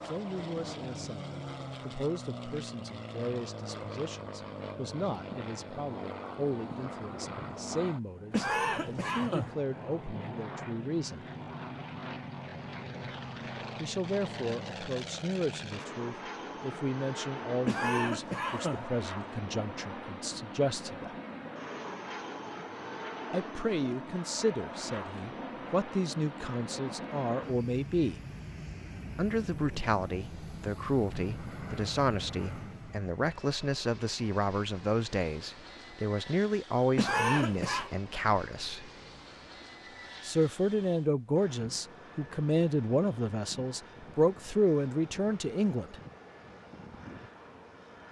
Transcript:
so numerous and assembled, composed of persons of various dispositions, was not, it is probable, wholly influenced by the same motives, and few declared openly their true reason. We shall therefore approach nearer to the truth if we mention all the views which the present conjuncture could suggest to them. I pray you consider, said he, what these new councils are or may be. Under the brutality, the cruelty, the dishonesty, and the recklessness of the sea robbers of those days, there was nearly always meanness and cowardice. Sir Ferdinando Gorges, who commanded one of the vessels, broke through and returned to England.